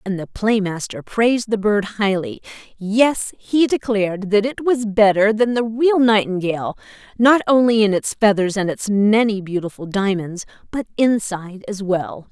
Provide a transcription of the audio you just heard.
and the Playmaster praised the bird highly. Yes, he declared that it was better than the real nightingale, not only in its feathers and its many beautiful diamonds, but inside as well.